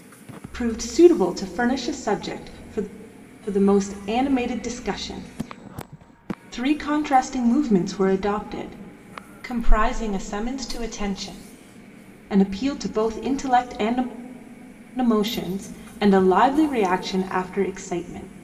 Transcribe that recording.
proved suitable to furnish a subject for the most animated discussion. 3 contrasting movements were adopted, comprising a summons to attention, an appeal to both intellect and emotions, and a lively reaction after excitement.